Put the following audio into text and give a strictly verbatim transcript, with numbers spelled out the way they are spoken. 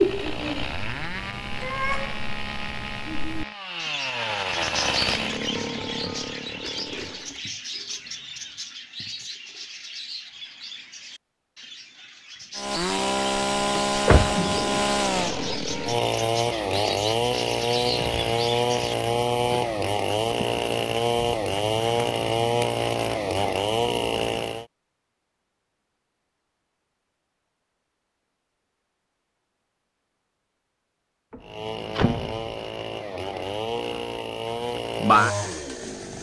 ba